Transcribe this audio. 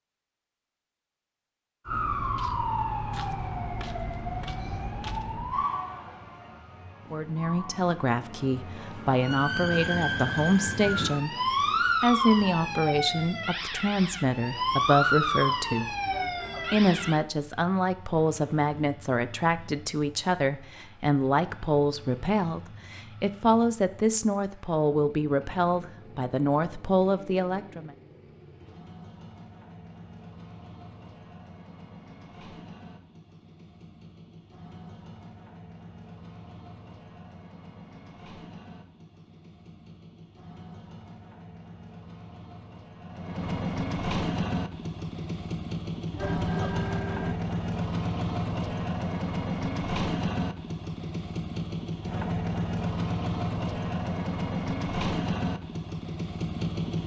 Ordinary telegraph key by an operator at the home station, as in the operation of the transmitter above referred to. Inasmuch as unlike poles of magnets are attracted to each other and like poles repelled, it follows that this north pole will be repelled by the north pole of the electromagnet.